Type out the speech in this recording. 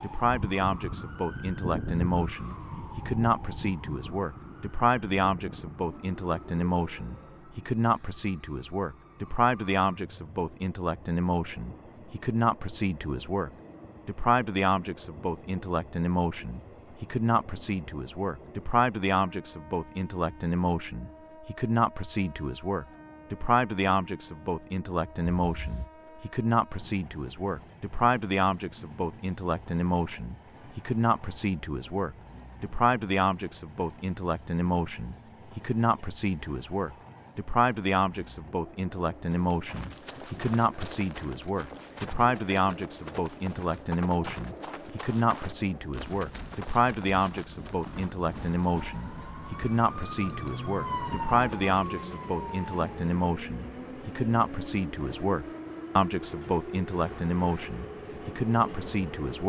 Deprived of the objects of both intellect and emotion, he could not proceed to his work. Deprived of the objects of both intellect and emotion, he could not proceed to his work. Deprived of the objects of both intellect and emotion, he could not proceed to his work. Deprived of the objects of both intellect and emotion, he could not proceed to his work. Deprived of the objects of both intellect and emotion, he could not proceed to his work. Deprived of the objects of both intellect and emotion, he could not proceed to his work. Deprived of the objects of both intellect and emotion, he could not proceed to his work. Deprived of the objects of both intellect and emotion, he could not proceed to his work. Deprived of the objects of both intellect and emotion, he could not proceed to his work. Deprived of the objects of both intellect and emotion, he could not proceed to his work. Deprived of the objects of both intellect and emotion, he could not proceed to his work. Deprived of the objects of both intellect and emotion, he could not proceed to his work. Objects of both intellect and emotion, he could not proceed to his work.